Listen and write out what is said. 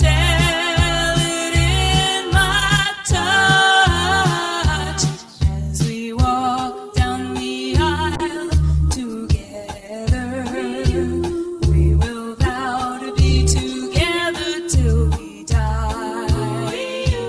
(no speech)